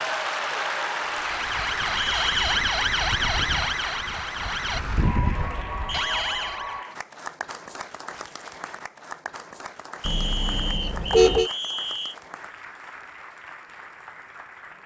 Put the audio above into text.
(no speech)